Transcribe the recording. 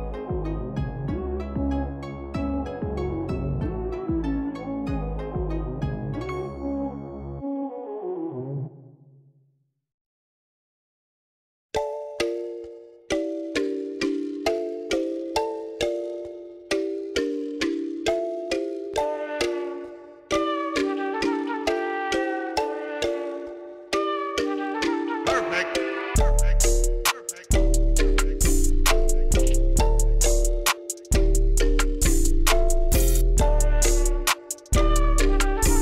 (no speech)